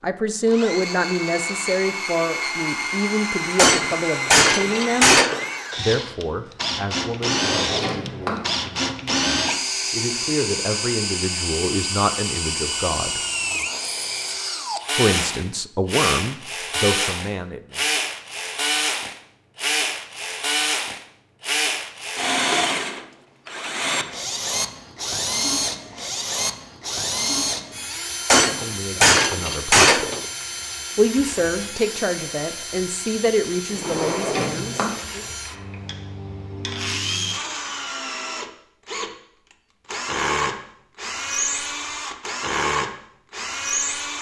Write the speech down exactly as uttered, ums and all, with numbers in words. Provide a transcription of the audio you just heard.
I presume it would not be necessary for me even to be at the trouble of dictating them. Therefore, as woman, it is clear that every individual is not an image of God. For instance, a worm, though from man it only against another person. Will you, sir, take charge of it and see that it reaches the lady's hands?